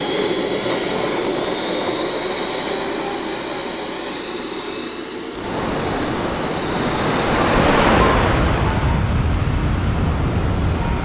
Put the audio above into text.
(no speech)